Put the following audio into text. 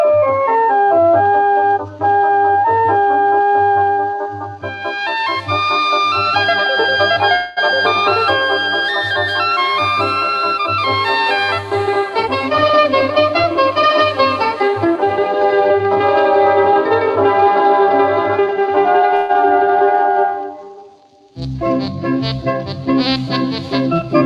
(no speech)